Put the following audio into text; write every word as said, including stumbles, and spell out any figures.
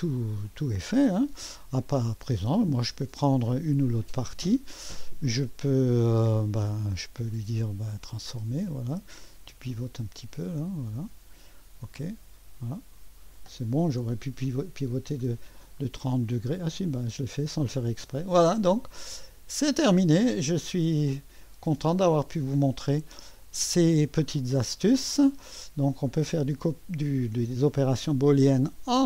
tout, tout est fait. Hein. À part à présent, moi je peux prendre une ou l'autre partie. Je peux, euh, ben, je peux lui dire ben, transformer. Voilà. Tu pivotes un petit peu. Là, voilà. Ok. Voilà. C'est bon, j'aurais pu pivoter de, de trente degrés. Ah si, ben, je le fais sans le faire exprès. Voilà, donc c'est terminé. Je suis content d'avoir pu vous montrer ces petites astuces. Donc on peut faire du, du, des opérations booléennes en